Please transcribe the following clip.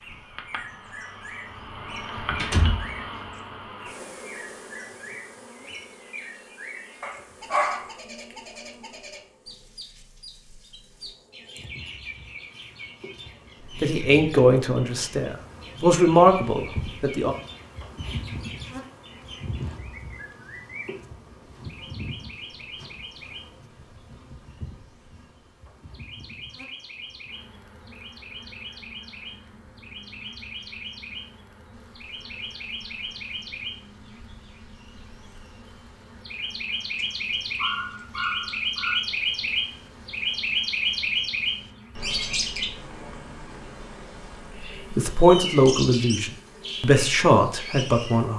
that he ain't going to understand. It was remarkable that the with pointed local illusion. The best shot had but one eye.